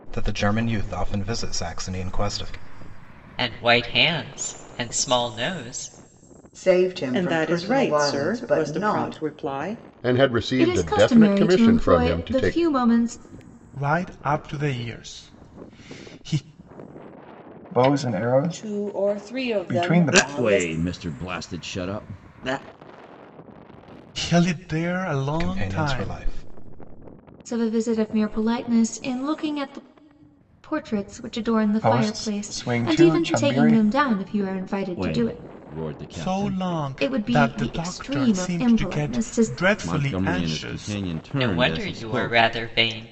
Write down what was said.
that the German youth often visit Saxony in quest of. And white hands and small nose saved him and from that is right, sir, but was the prompt reply. And had received a definite commission from him to take few moments right up to the ears. Bows and arrows. 2 or 3 of them. Between that way, Mr. Blasted Shut Up. That. Held it there a long time. For life. So a visit of mere politeness in looking at the portraits which adorn the fireplace, and even to taking them down if you are invited to do it. Roared the captain. So long it would be that the doctor seemed to get dreadfully anxious. No wonder you were rather vain.